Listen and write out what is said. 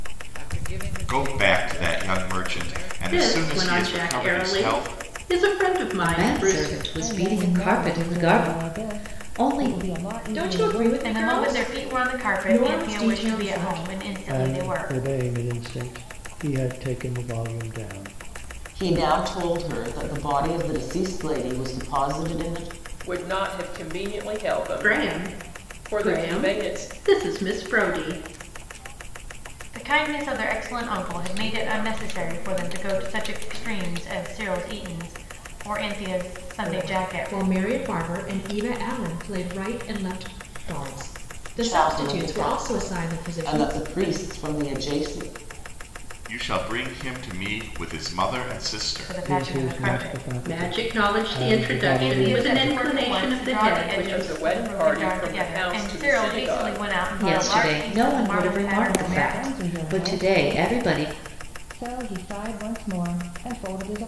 Go back to that young merchant, and as soon as he has recovered his health... is a friend of mine. The manservant was beating a carpet in the garden. Only... Don't you agree with me, girls? And the moment their feet were on the carpet, Anthea wished to be at home, and instantly they were. Obeying an instinct, he had taken the volume down. He now told her that the body of the deceased lady was deposited in it. Would not have conveniently held them. Graham. For the conveyance. This is Miss Brodie. The kindness of their excellent uncle had made it unnecessary for them to go to such extremes as Cyril's Eaton's or Anthea's Sunday jacket. While Marriott Barber and Eva Allen played right and left dogs. The substitutes were also assigned the positions. And that the priests from the adjacent... You shall bring him to me with his mother and sister. For the patching of the carpet. Madge acknowledged the introduction with an inclination of the head, which was a wedding party from the house to the synagogue. Went out and yesterday, no one would have remarked the fact, but today, everybody... So he sighed once more and folded his